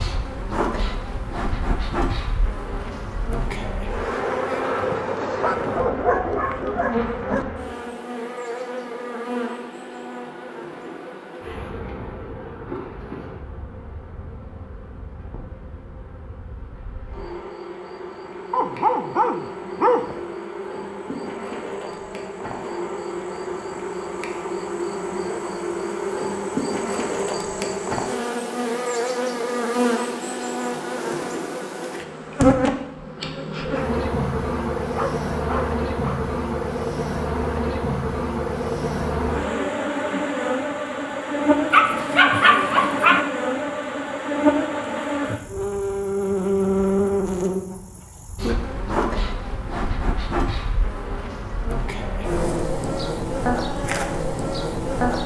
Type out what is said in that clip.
(no speech)